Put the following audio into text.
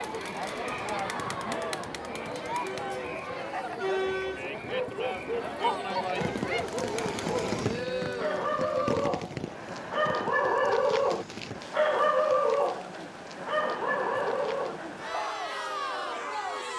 (no speech)